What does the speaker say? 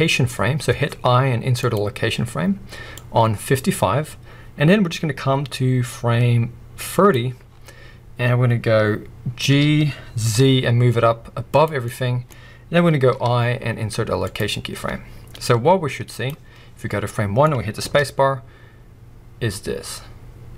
location frame. So hit I and insert a location frame on 55. And then we're just going to come to frame 30. And we're going to go G, Z, and move it up above everything. And then we're going to go I and insert a location keyframe. So what we should see, if we go to frame 1 and we hit the spacebar, is this.